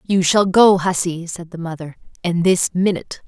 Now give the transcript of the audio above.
"You shall go, hussy," said the mother, "and this minute."